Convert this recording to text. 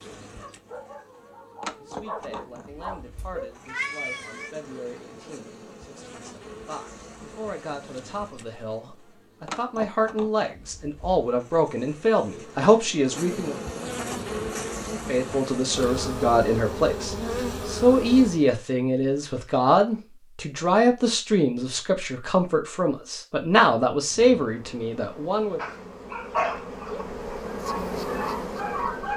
His sweet fate letting Lang departed this life on February 18, 1675. Before I got to the top of the hill, I thought my heart and legs and all would have broken and failed me. I hope she is reaping faithful to the service of God in her place. So easy a thing it is with God to dry up the streams of Scripture comfort from us. But now that was savory to me that one would...